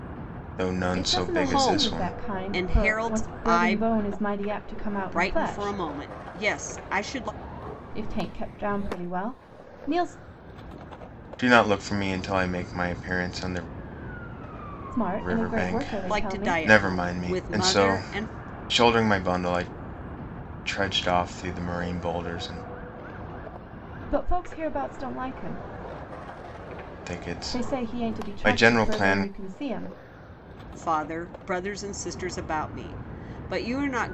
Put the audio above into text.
Though none so big as this one. Kind, and Harold's eye bone is mighty apt to come out brightened for a moment. Yes, I should. If tain't kept down pretty well. Niels. Do not look for me until I make my appearance on the riverbank. Like to die. Never mind me. And so, shouldering my bundle, I trudged off through the moraine boulders and. But folks hereabouts don't like him. Thickets. They say he ain't to be trusted. My general plan. You can see him. Father, brothers and sisters about me, but you are not